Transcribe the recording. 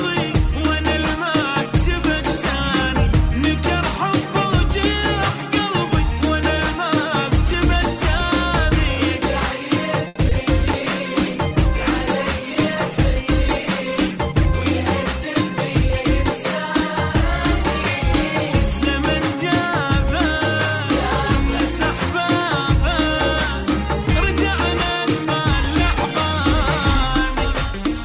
(no speech)